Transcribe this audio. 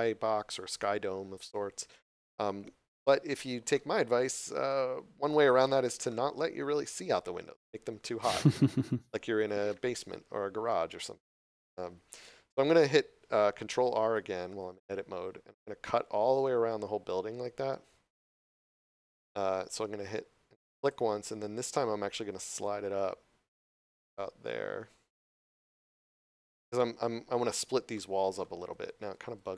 skybox or sky dome of sorts. But if you take my advice, one way around that is to not let you really see out the windows. Make them too high, like you're in a basement or a garage or something. So I'm going to hit Control R again while I'm in edit mode. And I'm going to cut all the way around the whole building like that. So I'm going to click once, and then this time I'm actually going to slide it up out there. Because I want to split these walls up a little bit. Now it kind of bugs